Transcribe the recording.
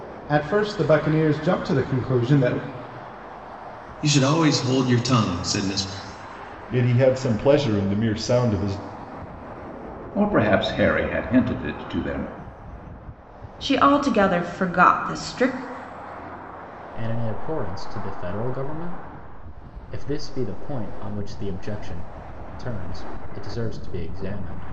At first, the Buccaneers jumped to the conclusion that... "You should always hold your tongue," said Nisper. Yet he had some pleasure in the mere sound of his... Or perhaps Harry had hinted it to them. She altogether forgot the strict... And in accordance to the federal government? If this be the point on which the objection turns, it deserves to be examined.